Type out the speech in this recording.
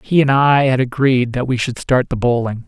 He and I had agreed that we should start the bowling.